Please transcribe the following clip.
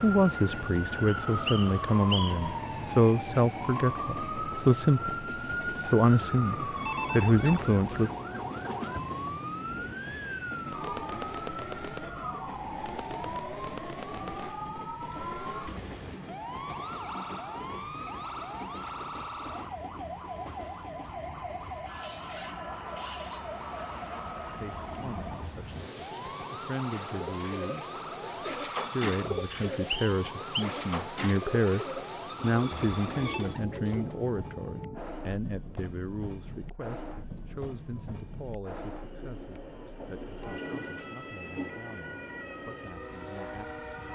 Who was this priest who had so suddenly come among them, so self-forgetful, so simple, so unassuming, but whose influence was... friend of the curate of the country parish of Clichy, near Paris, announced his intention of entering the oratory, and at de Bérulles's request, chose Vincent de Paul as his successor, that he can accomplish not only his value, but that he more